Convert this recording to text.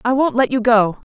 I won't let you go.